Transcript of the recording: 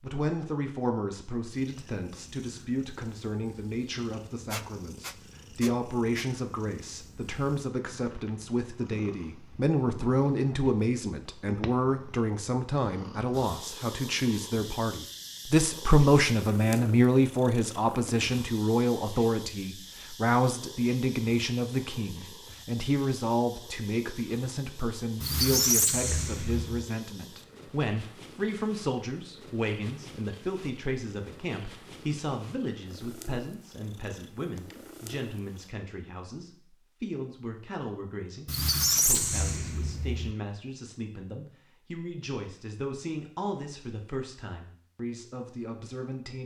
But when the reformers proceeded thence to dispute concerning the nature of the sacraments, the operations of grace, the terms of acceptance with the deity, men were thrown into amazement and were, during some time, at a loss how to choose their party. This promotion of a man merely for his opposition to royal authority roused the indignation of the king, and he resolved to make the innocent person feel the effects of his resentment. When, free from soldiers, wagons, and the filthy traces of a camp, he saw villages with peasants and peasant women, gentlemen's country houses, fields where cattle were grazing, post-houses with station masters asleep in them, he rejoiced as though seeing all this for the first time. Of the observant